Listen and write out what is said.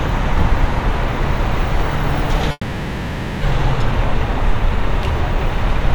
(no speech)